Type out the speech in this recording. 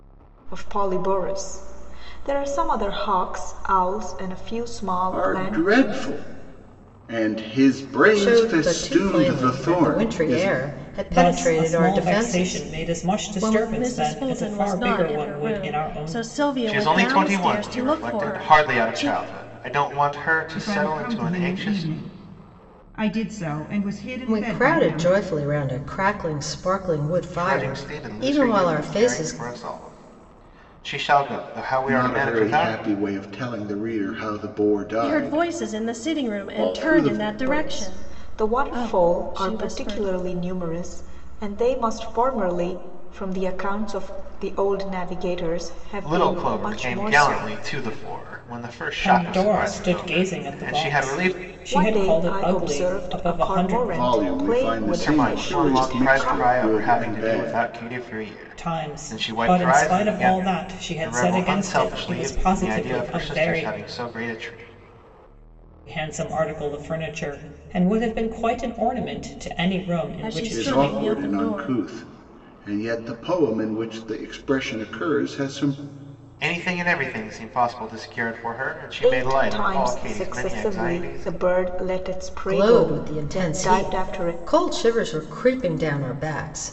of Polyborus. There are some other hawks, owls, and a few small are dreadful, and his brains festooned the thorn. The wintry air had penetrated our defenses. Made as much disturbance then as a far bigger one would in our own. So Sylvia she's only 21, he reflected, hardly out of childhood. I don't want her to settle into an anxious... I did so, and was hid in bed. We crowded joyfully round a crackling, sparkling wood fire, even while our faces... She shall go, though how we are to manage without... Not a very happy way of telling the reader how the boar died. We heard voices in the sitting room and turned in that direction. The waterfall are particularly numerous, and they must formerly, from the accounts of the old navigators, have Little been Clover much came more gallantly so. To the fore when the first shock of surprise stood gazing at the box. She had relieved. She had called it ugly above 100 volume. We find the same long tried to cry over having to do without Katie for a year. Times, but in spite of all that, she had said against it, it was positively a very handsome article of furniture, and would have been quite an ornament to any room in which it is awkward and uncouth, and yet the poem in which the expression occurs has some... Anything and everything seemed possible to secure it for her, and she made light of all Katie's many anxieties. The bird let its prey go, with the intense heat. After it. Cold shivers were creeping down our backs.